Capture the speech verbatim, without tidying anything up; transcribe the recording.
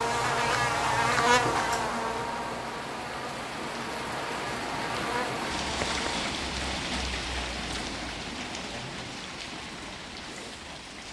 (no speech)